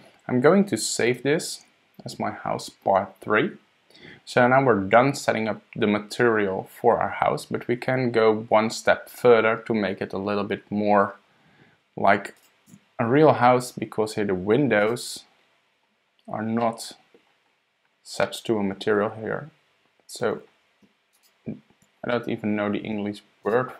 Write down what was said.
I'm going to save this as my house part 3. So now we're done setting up the material for our house, but we can go one step further to make it a little bit more like a real house, because here the windows are not set to a material here. So I don't even know the English word